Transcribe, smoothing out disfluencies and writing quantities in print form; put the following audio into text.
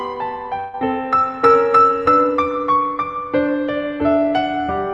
(no speech)